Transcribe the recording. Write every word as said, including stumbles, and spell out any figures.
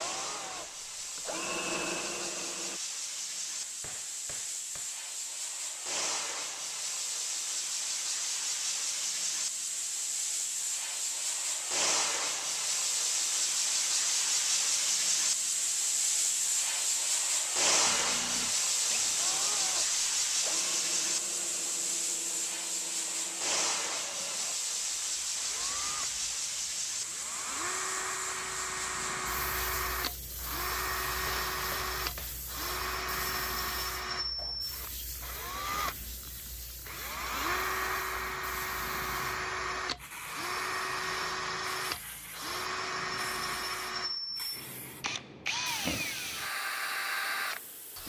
(no speech)